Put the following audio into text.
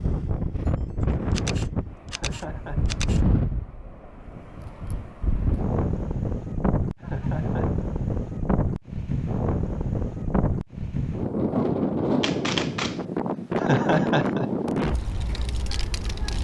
(no speech)